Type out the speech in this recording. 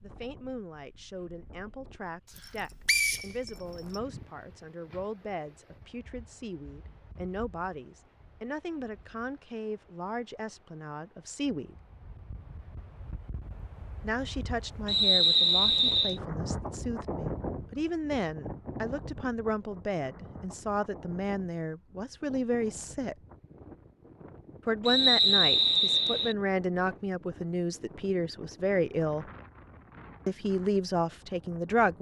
The faint moonlight showed an ample tract of deck, invisible in most parts under rolled beds of putrid seaweed and no bodies, and nothing but a concave, large esplanade of seaweed. Now she touched my hair with a lofty playfulness that soothed me, but even then I looked upon the rumpled bed and saw that the man there was really very sick. Toward 1 that night, his footman ran to knock me up with the news that Peters was very ill. If he leaves off taking the drug,